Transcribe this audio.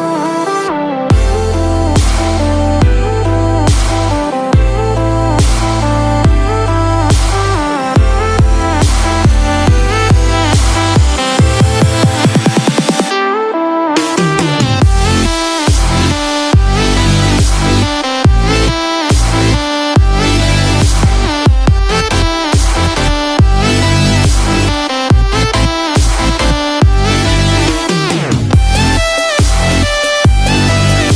(no speech)